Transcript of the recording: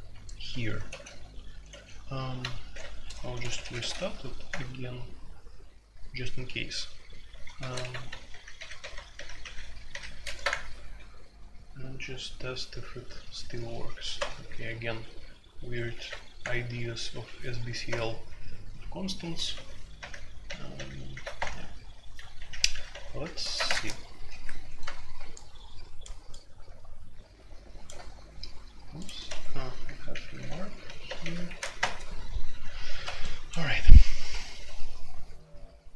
here. I'll just restart it again, just in case. And just test if it still works. Okay, again, weird ideas of SBCL constants. Let's see. Oops, I have a mark here. All right.